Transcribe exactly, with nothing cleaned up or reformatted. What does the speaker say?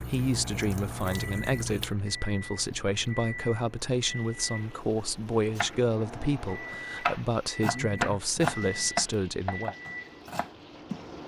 He used to dream of finding an exit from his painful situation by cohabitation with some coarse, boyish girl of the people, but his dread of syphilis stood in the way.